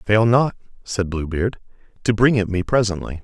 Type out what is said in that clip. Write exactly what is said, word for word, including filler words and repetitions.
"Fail not," said Blue Beard, "to bring it me presently."